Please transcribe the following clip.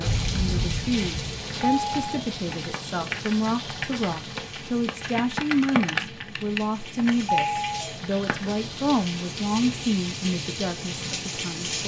under the trees, thence precipitated itself from rock to rock, till its dashing murmurs were lost in the abyss, though its white foam was long seen amid the darkness of the time.